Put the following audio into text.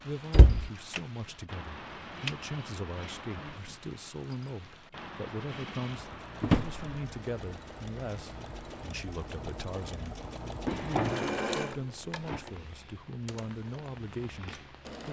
We have all been through so much together, and the chances of our escape are still so remote that whatever comes, we must remain together unless," and she looked up at Tarzan, "you, who have done so much for us, to whom you are under no obligations,